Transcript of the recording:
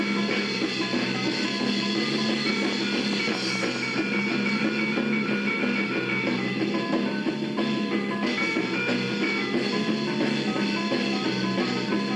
(no speech)